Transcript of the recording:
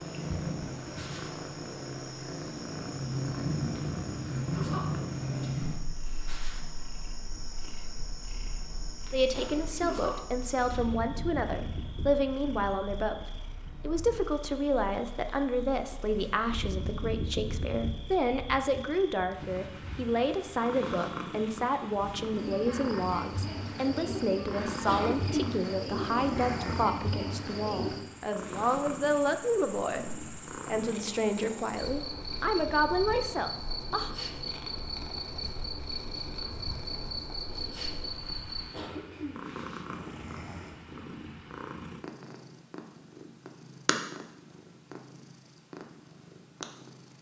They had taken a sailboat and sailed from one to another, living meanwhile on their boat. It was difficult to realize that under this lay the ashes of the great Shakespeare. Then, as it grew darker, he laid aside the book and sat watching the blazing logs and listening to the solemn ticking of the high-bent clock against the wall. "As long as they'll let me, my boy," answered the stranger quietly. "I'm a goblin myself. Ah!"